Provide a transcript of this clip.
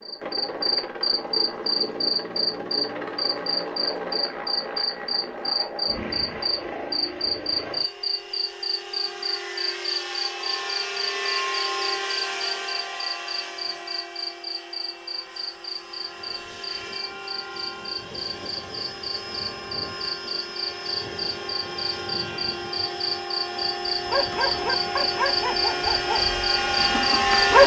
(no speech)